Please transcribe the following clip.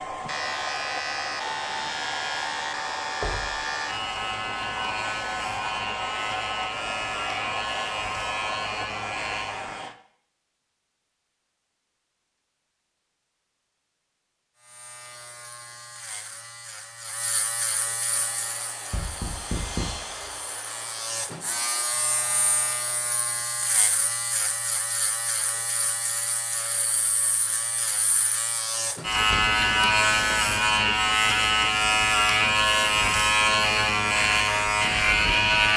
(no speech)